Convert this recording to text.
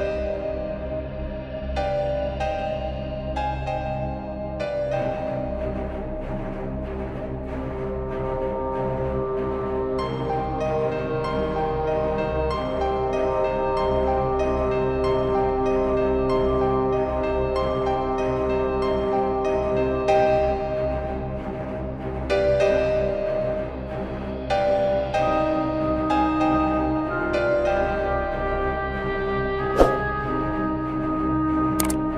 (no speech)